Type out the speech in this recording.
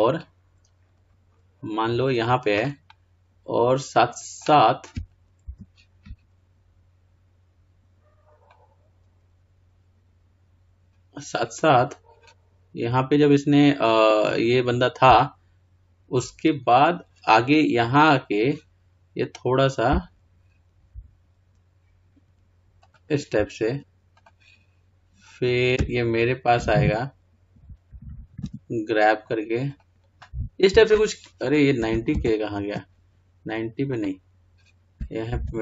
और मान लो यहाँ पे है, और साथ साथ यहाँ पे जब इसने ये बंदा था, उसके बाद आगे यहाँ आके ये थोड़ा सा स्टेप से फिर ये मेरे पास आएगा ग्रैब करके इस टाइप से कुछ। अरे ये 90 के कहाँ गया, 90 पे नहीं, यहाँ